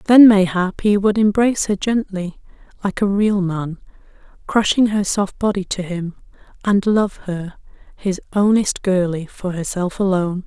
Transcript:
Then mayhap he would embrace her gently, like a real man, crushing her soft body to him, and love her, his ownest girlie, for herself alone.